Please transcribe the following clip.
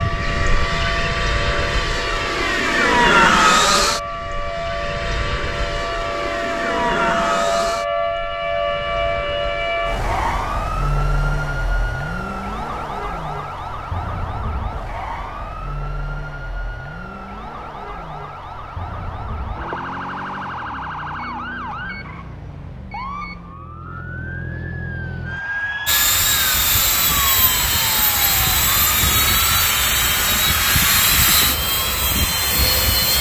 (no speech)